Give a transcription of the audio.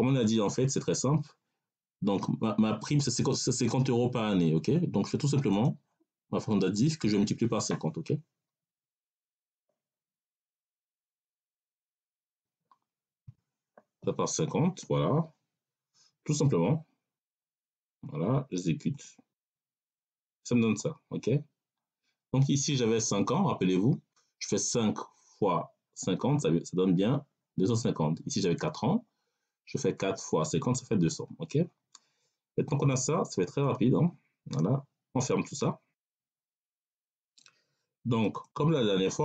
Comme on a dit, en fait, c'est très simple. Donc, ma prime, c'est 50 € par année, ok? Donc, je fais tout simplement ma fonction d'additif que je multiplie par 50, ok? Ça par 50, voilà. Tout simplement. Voilà, j'exécute. Ça me donne ça, ok? Donc, ici, j'avais 5 ans, rappelez-vous. Je fais 5 fois 50, ça donne bien 250. Ici, j'avais 4 ans. Je fais 4 fois 50, ça fait 200, ok? Maintenant qu'on a ça, ça va être très rapide, hein? Voilà, on ferme tout ça. Donc, comme la dernière fois,